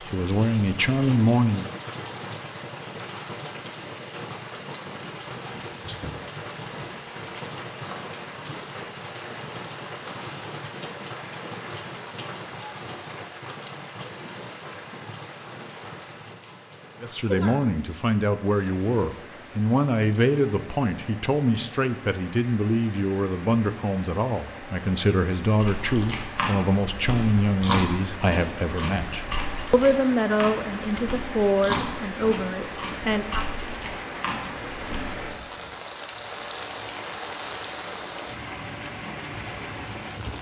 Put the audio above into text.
He was wearing a charming mourning. Yesterday morning to find out where you were. And when I evaded the point, he told me straight that he didn't believe you were the Bundercombes at all. I consider his daughter True one of the most charming young ladies I have ever met. Over the meadow and into the ford and over it and up.